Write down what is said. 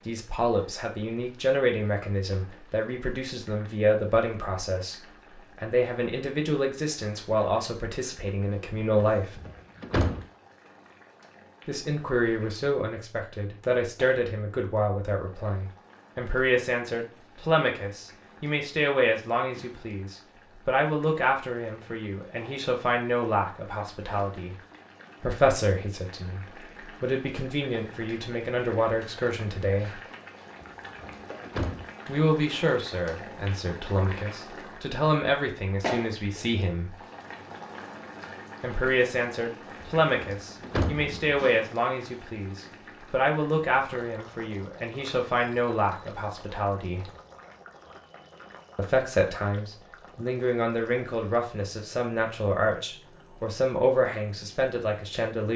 These polyps have the unique generating mechanism that reproduces them via the budding process, and they have an individual existence while also participating in a communal life. This inquiry was so unexpected that I stared at him a good while without replying. And Piraeus answered, "Telemachus, you may stay away as long as you please, but I will look after him for you, and he shall find no lack of hospitality." "Professor," he said to me, "would it be convenient for you to make an underwater excursion today?" "We will be sure, sir," answered Telemachus, "to tell him everything as soon as we see him." And Piraeus answered, "Telemachus, you may stay away as long as you please, but I will look after him for you, and he shall find no lack of hospitality." Effects at times, lingering on the wrinkled roughness of some natural arch, or some overhang suspended like a chandelier,